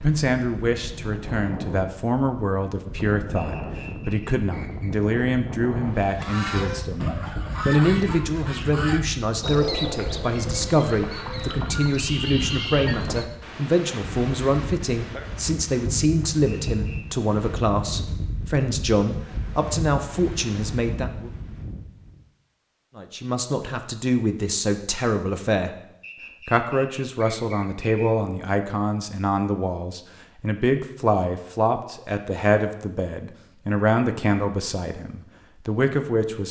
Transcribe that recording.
Prince Andrew wished to return to that former world of pure thought, but he could not, and delirium drew him back into its domain. When an individual has revolutionized therapeutics by his discovery of the continuous evolution of brain matter, conventional forms are unfitting, since they would seem to limit him to one of a class. Friends, John, up to now fortune has made that night you must not have to do with this so terrible affair. Cockroaches rustled on the table, on the icons, and on the walls, and a big fly flopped at the head of the bed, and around the candle beside him, the wick of which was